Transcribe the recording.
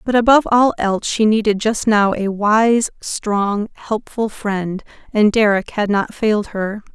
But above all else, she needed just now a wise, strong, helpful friend, and Derek had not failed her.